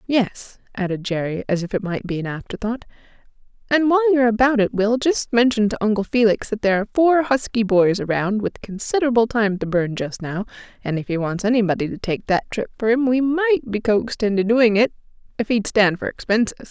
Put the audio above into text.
"Yes," added Jerry, as if it might be an afterthought. "And while you're about it, Will, just mention to Uncle Felix that there are 4 husky boys around with considerable time to burn just now, and if he wants anybody to take that trip for him, we might be coaxed into doing it, if he'd stand for expenses."